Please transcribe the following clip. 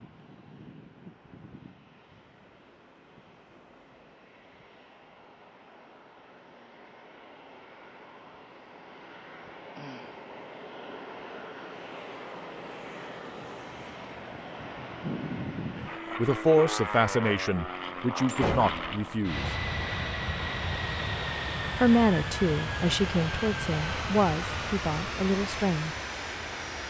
with a force of fascination which you could not refuse. Her manner, too, as she came towards him, was, he thought, a little strange.